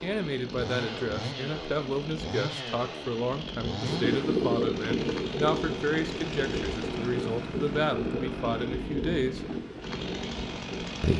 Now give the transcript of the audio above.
Animated by that address, Anna Pavlovna's guests talked for a long time of the state of the fatherland and offered various conjectures as to the result of the battle to be fought in a few days.